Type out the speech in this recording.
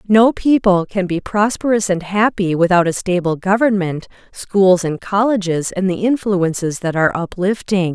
No people can be prosperous and happy without a stable government, schools and colleges, and the influences that are uplifting.